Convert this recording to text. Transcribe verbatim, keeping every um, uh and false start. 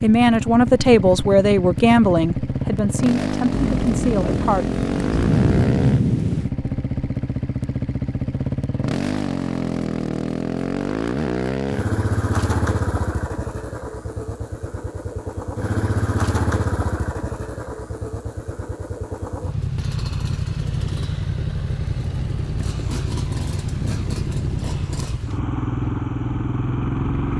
A man at one of the tables where they were gambling had been seen attempting to conceal a card.